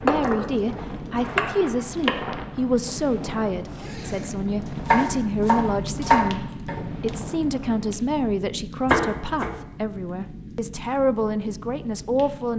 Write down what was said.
Mary, dear, I think he is asleep. He was so tired," said Sónya, meeting her in the large sitting room. It seemed to Countess Mary that she crossed her path everywhere. "He is terrible in his greatness, awful